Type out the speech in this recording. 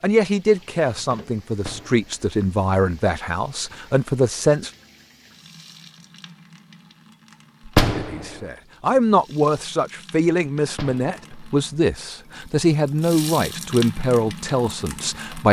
And yet he did care something for the streets that environed that house, and for the sense... he said, "I'm not worth such feeling, Miss Manette," was this, that he had no right to imperil Tellson's by